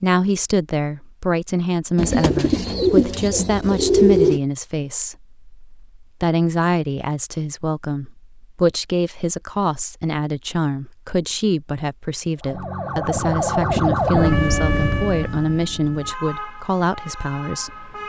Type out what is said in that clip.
Now he stood there, bright and handsome as ever, with just that much timidity in his face, that anxiety as to his welcome, which gave his accost an added charm, could she but have perceived it, at the satisfaction of feeling himself employed on a mission which would call out his powers,